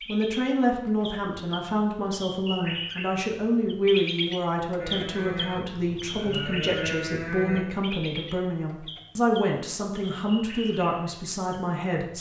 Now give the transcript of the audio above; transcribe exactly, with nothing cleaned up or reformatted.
When the train left Northampton I found myself alone, and I should only weary you were I to attempt to recount the troubled conjectures that bore me company to Birmingham. As I went, something hummed through the darkness beside my head.